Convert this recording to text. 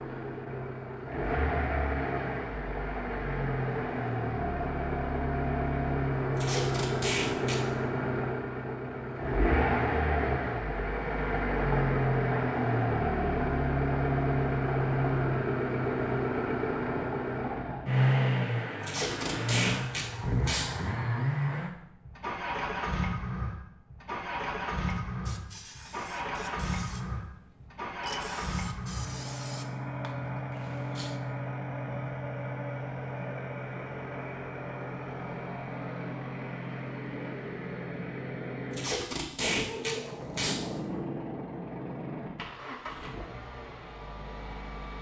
(no speech)